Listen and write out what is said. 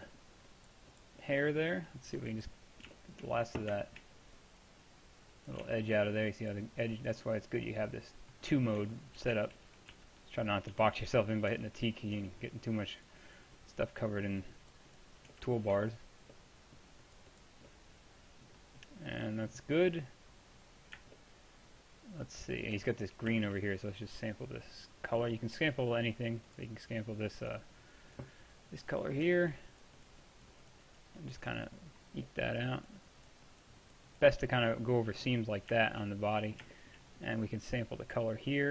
hair there. Let's see if we can just get the last of that little edge out of there. You see how the edge, that's why it's good you have this 2-mode setup. Just try not to box yourself in by hitting the T key and getting too much stuff covered in toolbars. And that's good. Let's see, he's got this green over here, so let's just sample this color. You can sample anything. So you can sample this this color here and just kind of eke that out. Best to kind of go over seams like that on the body, and we can sample the color here.